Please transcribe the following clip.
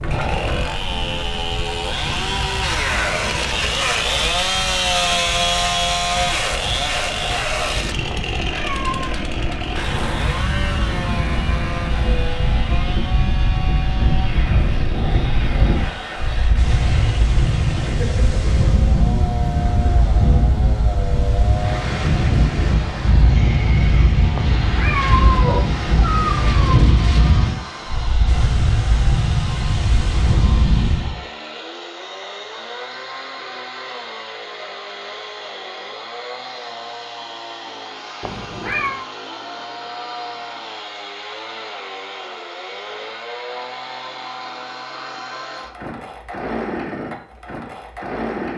(no speech)